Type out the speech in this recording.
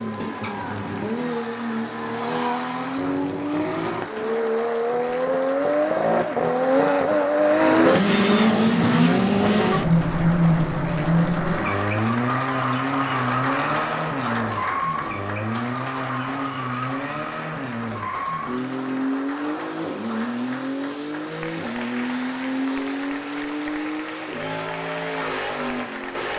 (no speech)